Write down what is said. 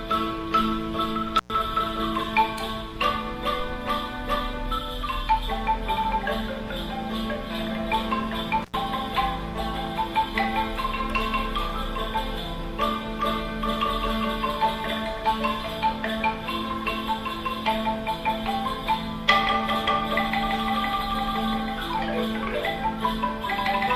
(no speech)